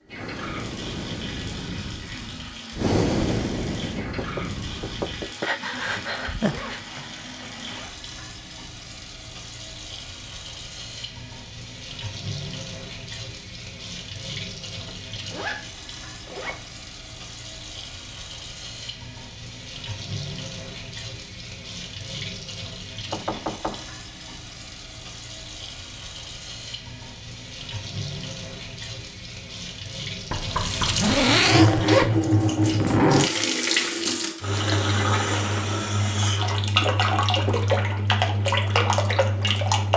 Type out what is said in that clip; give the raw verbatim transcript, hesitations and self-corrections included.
(no speech)